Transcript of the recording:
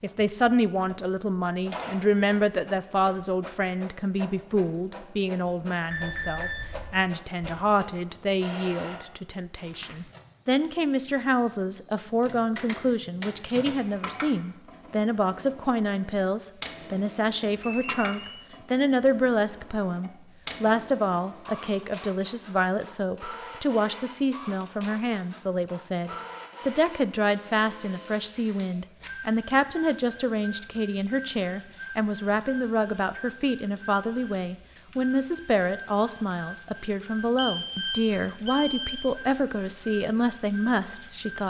If they suddenly want a little money and remember that their father's old friend can be befooled, being an old man himself, and tender-hearted, they yield to temptation. Then came Mr. Howells's A Foregone Conclusion, which Katy had never seen. Then a box of quinine pills, then a sachet for her trunk, then another burlesque poem. Last of all, a cake of delicious violet soap, to wash the sea smell from her hands, the label said. The deck had dried fast in a fresh sea wind, and the captain had just arranged Katy in her chair, and was wrapping the rug about her feet in a fatherly way, when Mrs. Barrett, all smiles, appeared from below. "Dear, why do people ever go to sea unless they must?" she thought